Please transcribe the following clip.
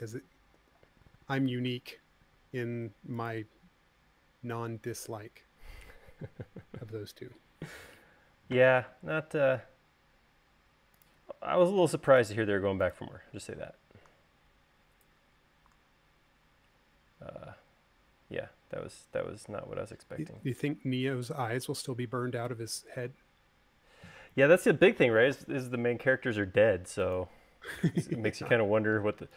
because I'm unique in my non-dislike of those two. Yeah, not. I was a little surprised to hear they were going back for more. Just say that. Yeah, that was not what I was expecting. Do you think Neo's eyes will still be burned out of his head? Yeah, that's the big thing, right? Is the main characters are dead, so it makes you kind of wonder what